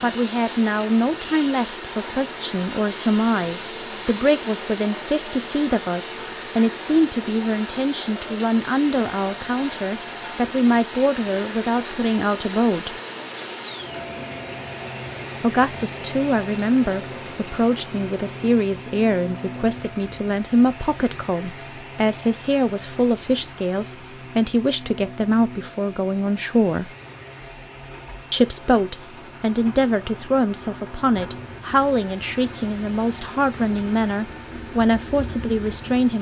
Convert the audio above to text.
But we had now no time left for questioning or surmise. The brig was within 50 feet of us, and it seemed to be her intention to run under our counter, that we might board her without putting out a boat. Augustus, too, I remember, approached me with a serious air and requested me to lend him a pocket comb, as his hair was full of fish scales, and he wished to get them out before going on shore. Ship's boat, and endeavoured to throw himself upon it, howling and shrieking in the most heart-rending manner, when I forcibly restrained him